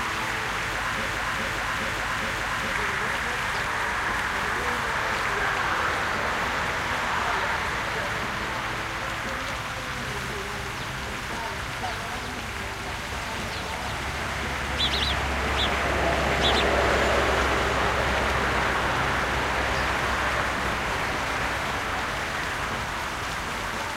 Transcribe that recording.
(no speech)